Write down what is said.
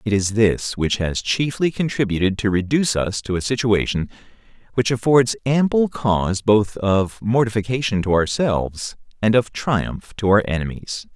It is this which has chiefly contributed to reduce us to a situation which affords ample cause both of mortification to ourselves and of triumph to our enemies.